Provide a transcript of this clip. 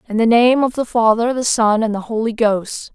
In the name of the Father, the Son, and the Holy Ghost.